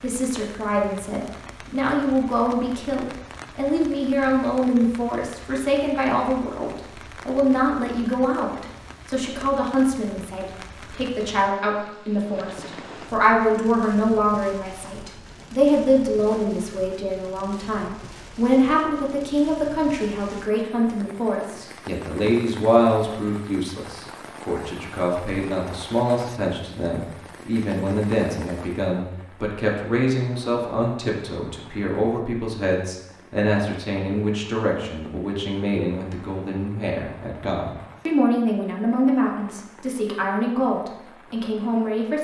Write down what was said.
His sister cried and said, "Now you will go and be killed, and leave me here alone in the forest, forsaken by all the world. I will not let you go out." So she called a huntsman and said, "Take the child out in the forest, for I will adore her no longer in my sight." They had lived alone in this way during a long time, when it happened that the king of the country held a great hunt in the forest. Yet the lady's wiles proved useless, for Chichikov paid not the smallest attention to them, even when the dancing had begun, but kept raising himself on tiptoe to peer over people's heads and ascertain in which direction the bewitching maiden with the golden hair had gone. Every morning they went out among the mountains to seek iron and gold, and came home ready for